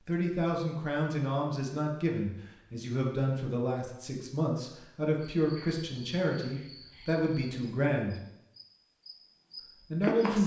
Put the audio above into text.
30,000 crowns in alms is not given, as you have done for the last 6 months, out of pure Christian charity. That would be too grand." And Adolphe